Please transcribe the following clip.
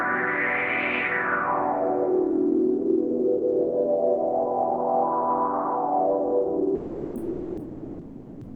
(no speech)